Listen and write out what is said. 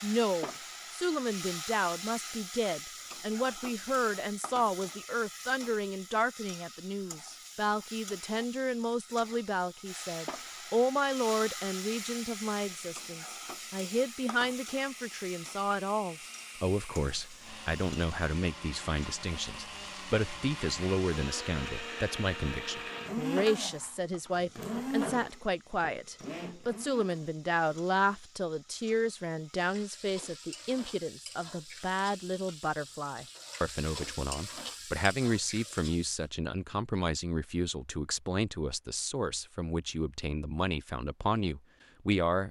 No, Suleiman bin Daud must be dead, and what we heard and saw was the earth thundering and darkening at the news. Balki, the tender and most lovely Balki, said, O my lord and regent of my existence, I hid behind the camphor tree and saw it all. Oh, of course. I don't know how to make these fine distinctions, but a thief is lower than a scoundrel. That's my conviction. Gracious, said his wife, and sat quite quiet. But Suleiman bin Daud laughed till the tears ran down his face at the impudence of the bad little butterfly. Parfenovitch went on, but having received from you such an uncompromising refusal to explain to us the source from which you obtained the money found upon you, we are,